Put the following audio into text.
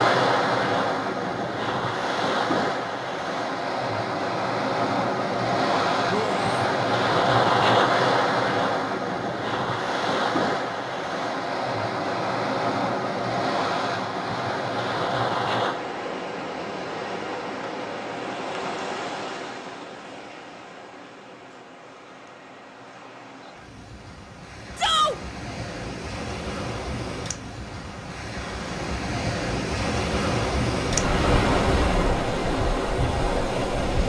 (no speech)